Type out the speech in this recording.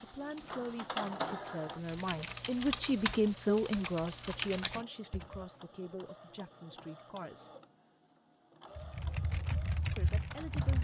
The plan slowly formed itself in her mind, in which she became so engrossed that she unconsciously crossed the cable of the Jackson Street cars. That eligible